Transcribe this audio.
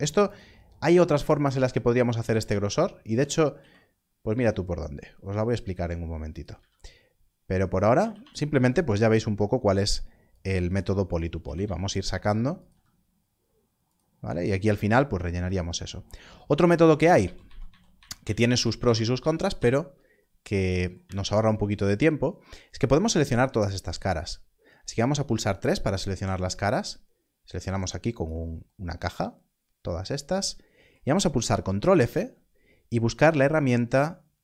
Esto, hay otras formas en las que podríamos hacer este grosor y de hecho, pues mira tú por dónde. Os la voy a explicar en un momentito. Pero por ahora, simplemente pues ya veis un poco cuál es el método poly to poly. Vamos a ir sacando, ¿vale? Y aquí al final pues rellenaríamos eso. Otro método que hay, que tiene sus pros y sus contras, pero que nos ahorra un poquito de tiempo, es que podemos seleccionar todas estas caras. Así que vamos a pulsar 3 para seleccionar las caras. Seleccionamos aquí con una caja, todas estas. Y vamos a pulsar Control F y buscar la herramienta